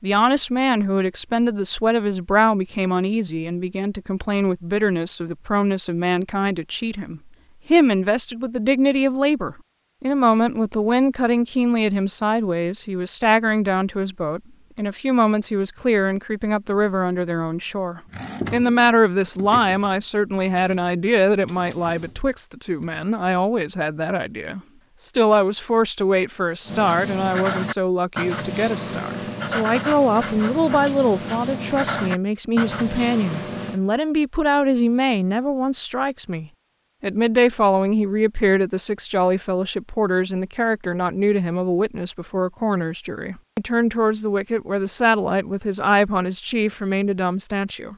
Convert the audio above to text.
The honest man who had expended the sweat of his brow became uneasy and began to complain with bitterness of the proneness of mankind to cheat him invested with the dignity of labor. In a moment, with the wind cutting keenly at him sideways, he was staggering down to his boat. In a few moments he was clear and creeping up the river under their own shore. In the matter of this lime, I certainly had an idea that it might lie betwixt the two men. I always had that idea. Still, I was forced to wait for a start, and I wasn't so lucky as to get a start. So I grow up, and little by little, Father trusts me and makes me his companion, and let him be put out as he may, never once strikes me. At midday following, he reappeared at the Six Jolly Fellowship Porters in the character not new to him of a witness before a coroner's jury. He turned towards the wicket, where the satellite, with his eye upon his chief, remained a dumb statue.